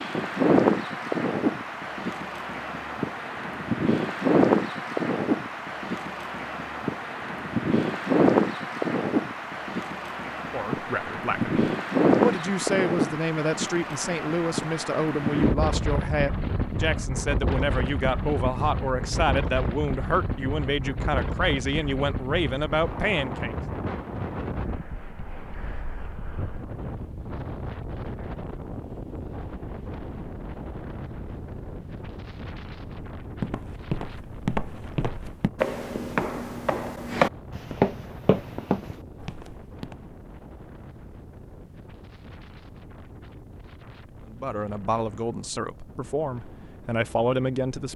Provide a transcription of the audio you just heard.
What did you say was the name of that street in St. Louis, Mr. Odom, where you lost your hat? Jackson said that whenever you got over hot or excited, that wound hurt you and made you kind of crazy, and you went raving about pancakes. Butter and a bottle of golden syrup. Perform. And I followed him again to the